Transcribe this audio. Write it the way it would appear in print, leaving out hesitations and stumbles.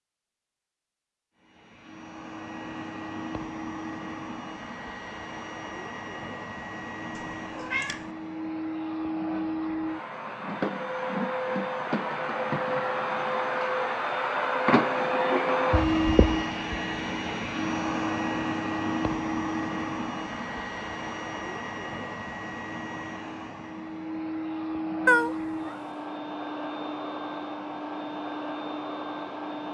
(no speech)